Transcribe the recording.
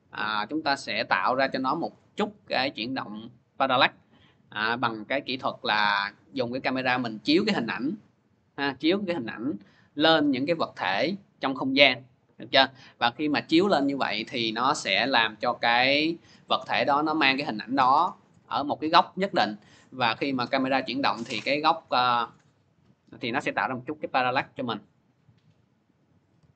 chúng ta sẽ tạo ra cho nó một chút cái chuyển động parallax bằng cái kỹ thuật là dùng cái camera mình chiếu cái hình ảnh, chiếu cái hình ảnh lên những cái vật thể trong không gian, được chưa? Và khi mà chiếu lên như vậy thì nó sẽ làm cho cái vật thể đó nó mang cái hình ảnh đó ở một cái góc nhất định, và khi mà camera chuyển động thì cái góc thì nó sẽ tạo ra một chút cái parallax cho mình.